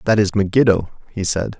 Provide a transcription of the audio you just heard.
"That is Megiddo," he said.